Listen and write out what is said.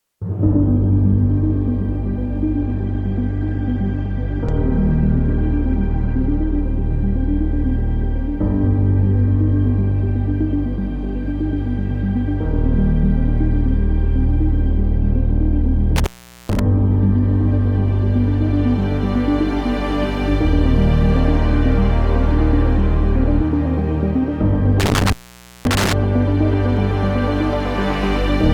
(no speech)